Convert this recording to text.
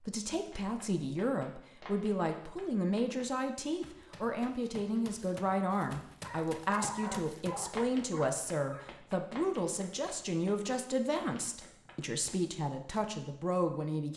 But to take Patsy to Europe would be like pulling the Major's eye teeth or amputating his good right arm. I will ask you to explain to us, sir, the brutal suggestion you have just advanced. Your speech had a touch of the brogue when he became